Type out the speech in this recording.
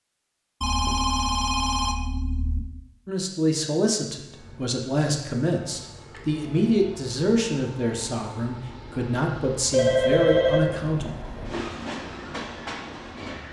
Earnestly solicited was at last commenced, the immediate desertion of their sovereign could not but seem very unaccountable.